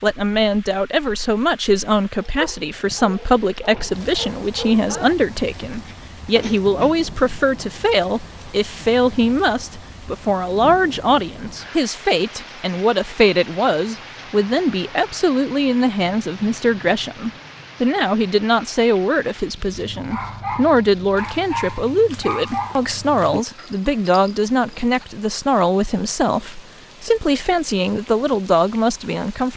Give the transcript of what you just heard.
Let a man doubt ever so much his own capacity for some public exhibition which he has undertaken, yet he will always prefer to fail, if fail he must, before a large audience. His fate, and what a fate it was, would then be absolutely in the hands of Mr. Gresham. But now he did not say a word of his position, nor did Lord Cantrip allude to it. Dog snarls, the big dog does not connect the snarl with himself, simply fancying that the little dog must be uncomfortable.